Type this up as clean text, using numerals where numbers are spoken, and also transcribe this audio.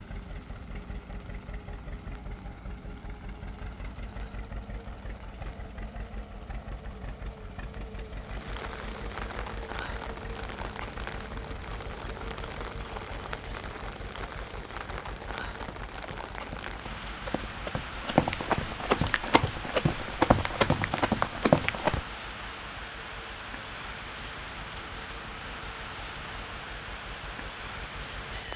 (no speech)